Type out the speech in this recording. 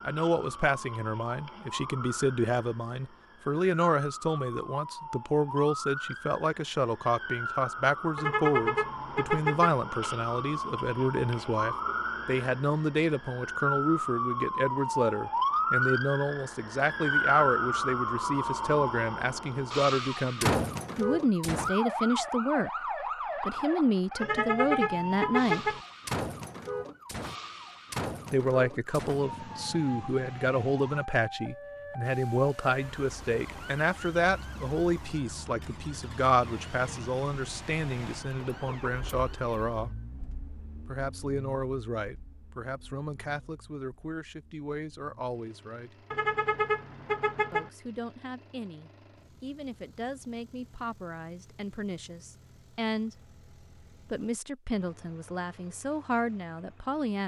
I know what was passing in her mind, if she can be said to have a mind, for Leonora has told me that once the poor girl said she felt like a shuttlecock being tossed backwards and forwards between the violent personalities of Edward and his wife. They had known the date upon which Colonel Rufford would get Edward's letter, and they had known almost exactly the hour at which they would receive his telegram asking his daughter to come to him. He wouldn't even stay to finish the work, but him and me took to the road again that night. They were like a couple of Sioux who had got a hold of an Apache and had him well tied to a stake. And after that, a holy peace, like the peace of God which passes all understanding, descended upon Branshaw Teleragh. Perhaps Leonora was right. Perhaps Roman Catholics with their queer, shifty ways are always right. Folks who don't have any, even if it does make me pauperized and pernicious. But Mr. Pendleton was laughing so hard now that Pollyanna